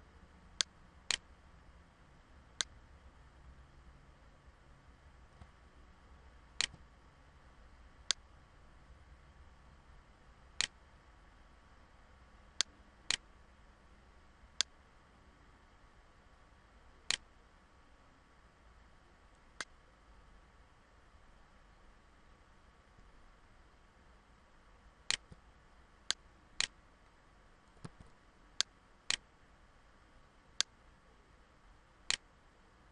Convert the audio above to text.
(no speech)